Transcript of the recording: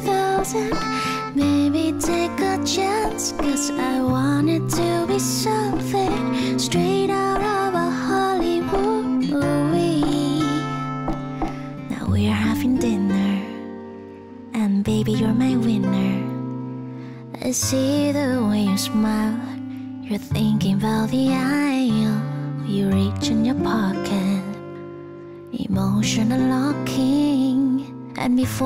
1,000. Maybe take a chance, 'cause I want it to be something straight out of a Hollywood movie. Now we're having dinner, and baby, you're my winner. I see the way you smile. You're thinking about the aisle. You reach in your pocket, emotional locking, and before